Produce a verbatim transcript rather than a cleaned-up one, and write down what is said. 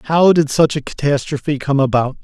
How did such a catastrophe come about?